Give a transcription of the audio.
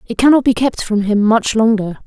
It cannot be kept from him much longer.